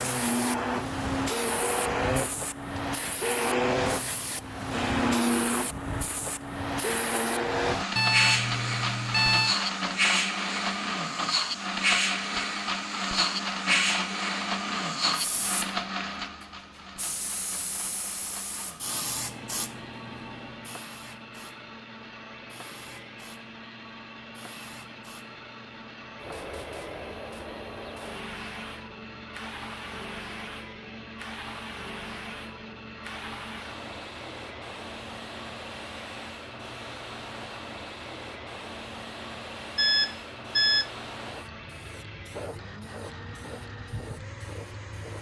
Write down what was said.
(no speech)